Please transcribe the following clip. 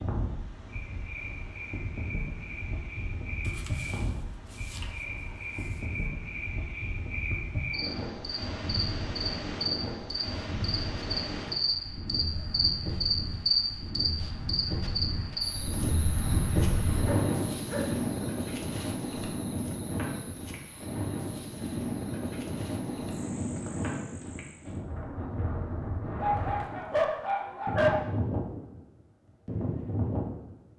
(no speech)